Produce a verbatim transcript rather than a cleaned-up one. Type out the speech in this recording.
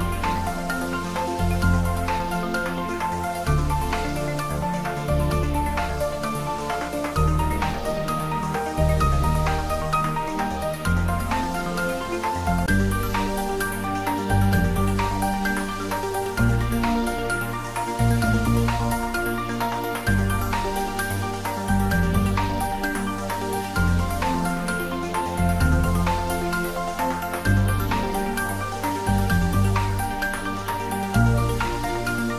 (no speech)